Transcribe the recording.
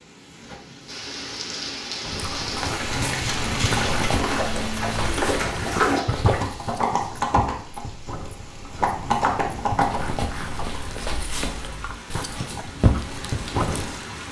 (no speech)